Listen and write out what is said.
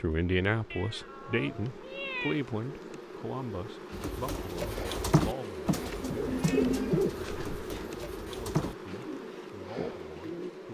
through Indianapolis, Dayton, Cleveland, Columbus, Buffalo, Baltimore.